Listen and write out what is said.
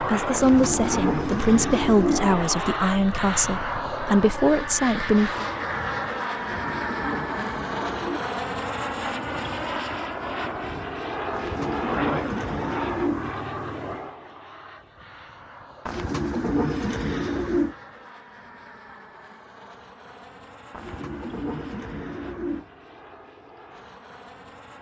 As the sun was setting, the prince beheld the towers of the iron castle, and before it sank beneath